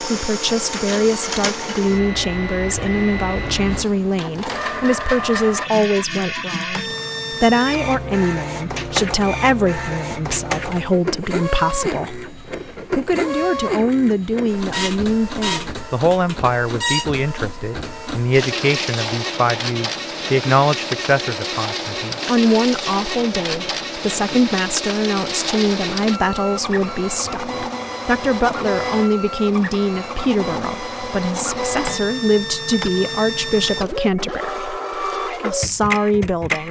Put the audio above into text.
He purchased various dark, gloomy chambers in and about Chancery Lane, and his purchases always went wrong. That I, or any man, should tell everything of himself I hold to be impossible. Who could endure to own the doing of a mean thing? The whole empire was deeply interested in the education of these 5 youths, the acknowledged successors of Constantine. On one awful day, the second master announced to me that my battles would be stopped. Dr. Butler only became Dean of Peterborough, but his successor lived to be Archbishop of Canterbury. A sorry building.